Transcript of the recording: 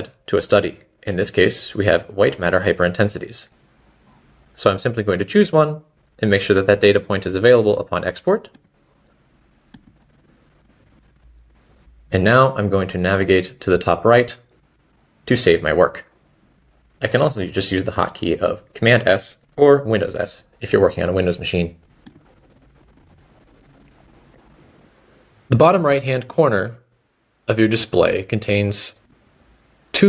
to a study. In this case, we have white matter hyperintensities. So I'm simply going to choose one and make sure that that data point is available upon export. And now I'm going to navigate to the top right to save my work. I can also just use the hotkey of Command S or Windows S if you're working on a Windows machine. The bottom right-hand corner of your display contains two